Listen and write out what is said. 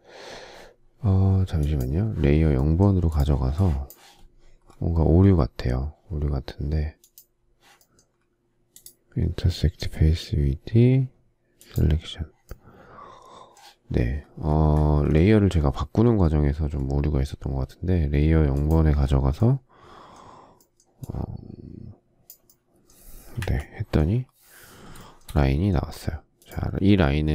잠시만요. 레이어 0번으로 가져가서 뭔가 오류 같아요. 오류 같은데 intersect face with selection. 네, 레이어를 제가 바꾸는 과정에서 좀 오류가 있었던 것 같은데 레이어 0번에 가져가서 네, 했더니 라인이 나왔어요. 자, 이 라인은